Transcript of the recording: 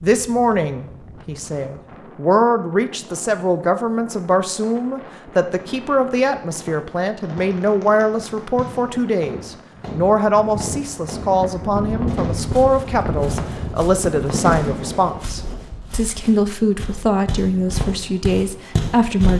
"This morning," he said, "word reached the several governments of Barsoom that the keeper of the atmosphere plant had made no wireless report for 2 days, nor had almost ceaseless calls upon him from a score of capitals elicited a sign of response." This kindled food for thought during those first few days after Margaret